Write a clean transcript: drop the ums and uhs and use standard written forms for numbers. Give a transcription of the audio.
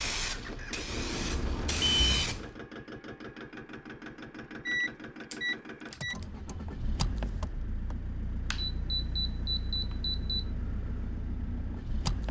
(no speech)